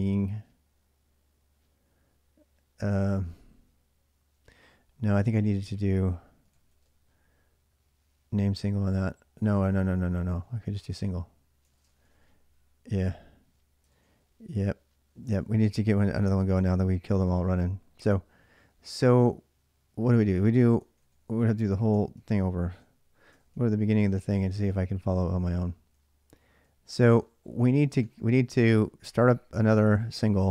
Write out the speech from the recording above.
No, I think I needed to do name single on that. No. I could just do single. Yeah. Yep. We need to get another one going now that we kill them all running. So what do? We're gonna do the whole thing over. Go to the beginning of the thing and see if I can follow on my own. So we need to start up another single.